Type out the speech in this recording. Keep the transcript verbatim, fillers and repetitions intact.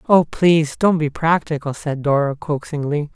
"Oh, please, don't be practical," said Dora coaxingly.